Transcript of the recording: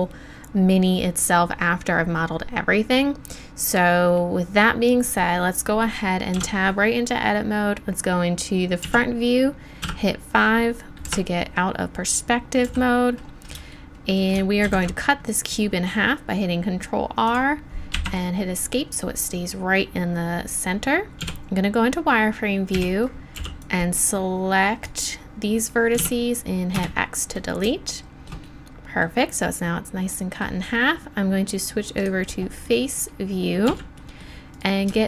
mini itself after I've modeled everything. So with that being said, let's go ahead and tab right into edit mode. Let's go into the front view, hit 5 to get out of perspective mode. And we are going to cut this cube in half by hitting Control R and hit escape so it stays right in the center. I'm going to go into wireframe view and select these vertices and hit X to delete. Perfect, so now it's nice and cut in half. I'm going to switch over to face view and get